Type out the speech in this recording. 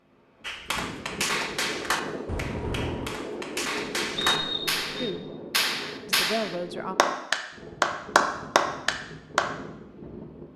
The railroads are operating.